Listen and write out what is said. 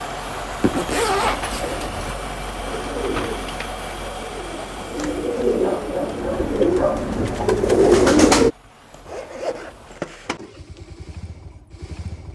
(no speech)